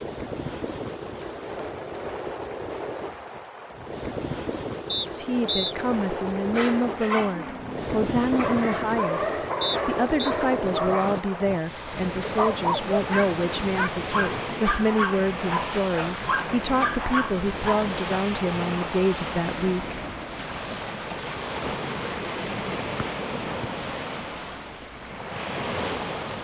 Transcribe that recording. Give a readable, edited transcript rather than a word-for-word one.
He that cometh in the name of the Lord, Hosanna in the highest. The other disciples will all be there, and the soldiers won't know which man to take." With many words and stories he taught the people who thronged around him on the days of that week.